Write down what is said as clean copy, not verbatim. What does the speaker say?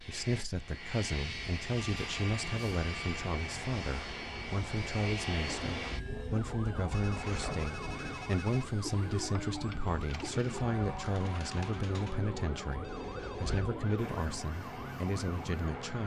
He sniffs at the cousin and tells you that she must have a letter from Charlie's father, one from Charlie's minister, one from the governor of your state, and one from some disinterested party certifying that Charlie has never been in the penitentiary, has never committed arson, and is a legitimate child.